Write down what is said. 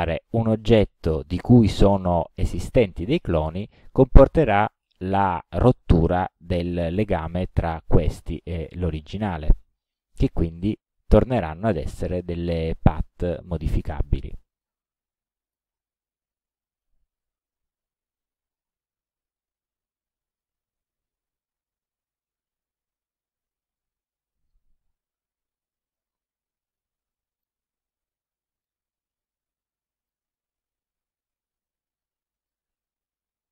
un oggetto di cui sono esistenti dei cloni comporterà la rottura del legame tra questi e l'originale, che quindi torneranno ad essere delle path modificabili.